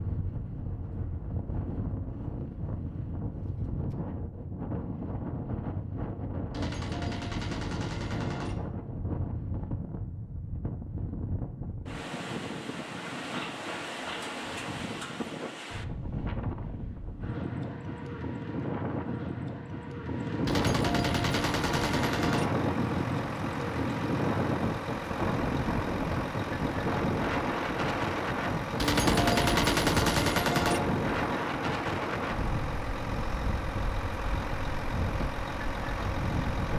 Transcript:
(no speech)